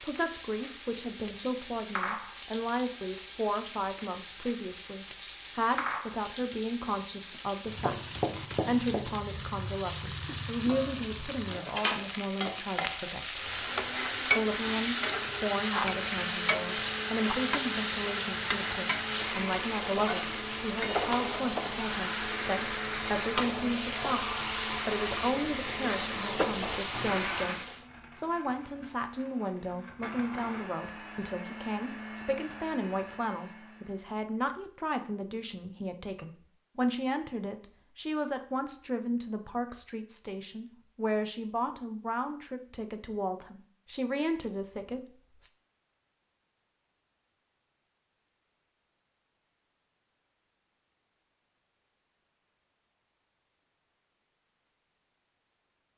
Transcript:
Cosette's grief, which had been so poignant and lively 4 or 5 months previously, had, without her being conscious of the fact, entered upon its convalescence. It was nearly the epitome of all that Miss Morland tried to forget. The little one, born without a counting board, an impatient desolation seized her, and like an epileptic, she heard a child's voice beside her, said, everything seemed to stop, but it was only the carriage that had come to a standstill. So I went and sat in the window, looking down the road, until he came, spick and span in white flannels, with his head not yet dry from the douching he had taken. When she entered it, she was at once driven to the Park Street station, where she bought a round-trip ticket to Waltham. She re-entered the thicket,